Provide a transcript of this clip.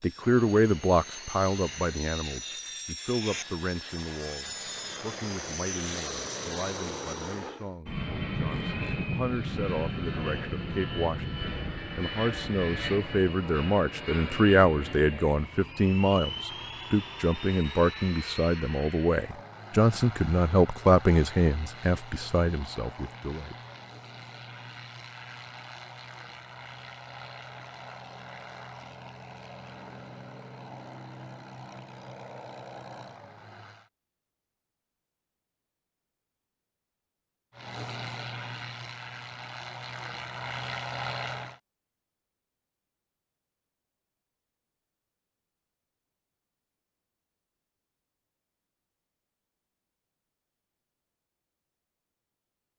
They cleared away the blocks piled up by the animals and filled up the rents in the walls, working with might and main, enlivened by the many songs of Old Johnson. The hunters set off in the direction of Cape Washington, and the harsh snow so favored their march that in 3 hours they had gone 15 miles, Duke jumping and barking beside them all the way. Johnson could not help clapping his hands, half beside himself with delight.